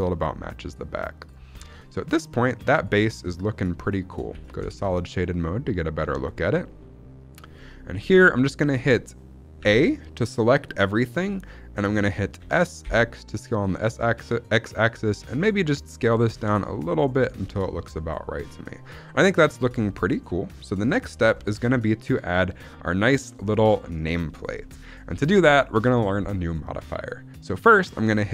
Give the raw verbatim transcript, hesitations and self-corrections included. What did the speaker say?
It about matches the back. So at this point, that base is looking pretty cool. Go to solid shaded mode to get a better look at it. And here I'm just going to hit A to select everything, and I'm going to hit S X to scale on the S X-axis, and maybe just scale this down a little bit until it looks about right to me. I think that's looking pretty cool. So the next step is going to be to add our nice little nameplate. And to do that, we're going to learn a new modifier. So first, I'm going to hit